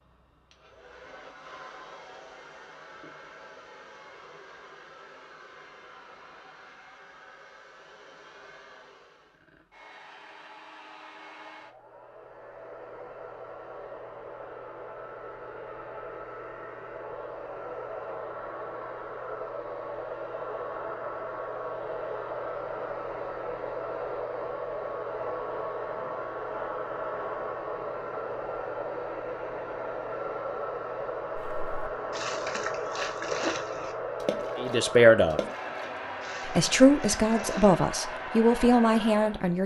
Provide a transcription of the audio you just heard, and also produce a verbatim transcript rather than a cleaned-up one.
Despaired of. As true as God's above us, you will feel my hand on your